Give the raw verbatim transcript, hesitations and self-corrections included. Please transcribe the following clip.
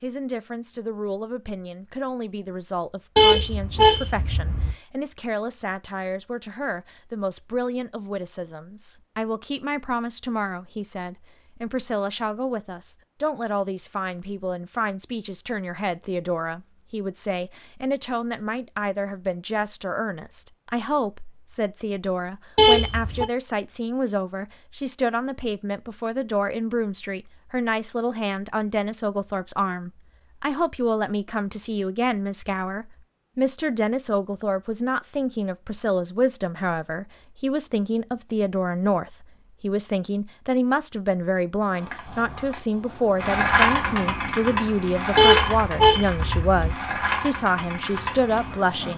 His indifference to the rule of opinion could only be the result of conscientious perfection, and his careless satires were to her the most brilliant of witticisms. "I will keep my promise to-morrow," he said, "and Priscilla shall go with us. Don't let all these fine people and fine speeches turn your head, Theodora," he would say, in a tone that might either have been jest or earnest. "I hope," said Theodora, when, after their sightseeing was over, she stood on the pavement before the door in Broome Street, her nice little hand on Denis Oglethorpe's arm, "I hope you will let me come to see you again, Miss Gower." Mister Denis Oglethorpe was not thinking of Priscilla's wisdom, however. He was thinking of Theodora North. He was thinking that he must have been very blind not to have seen before that his friend's niece was a beauty of the first water, young as she was. He saw him. She stood up, blushing.